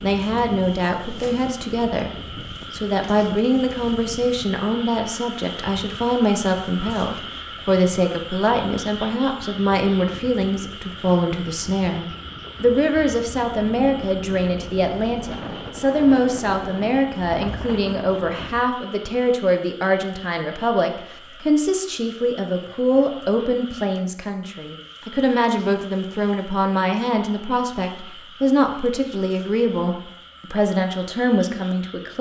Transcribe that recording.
They had, no doubt, put their heads together, so that by bringing the conversation on that subject I should find myself compelled, for the sake of politeness and perhaps of my inward feelings, to fall into the snare. The rivers of South America drain into the Atlantic. Southernmost South America, including over half of the territory of the Argentine Republic, consists chiefly of a cool, open plains country. I could imagine both of them thrown upon my hands, and the prospect was not particularly agreeable. The presidential term was coming to a close.